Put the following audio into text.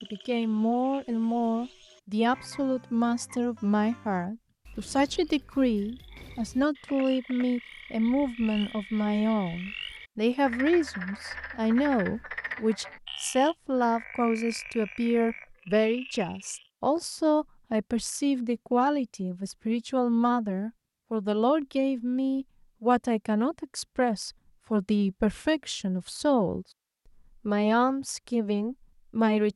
He became more and more the absolute master of my heart, to such a degree as not to leave me a movement of my own. They have reasons, I know, which self-love causes to appear very just. Also, I perceive the quality of a spiritual mother, for the Lord gave me what I cannot express for the perfection of souls. My almsgiving, my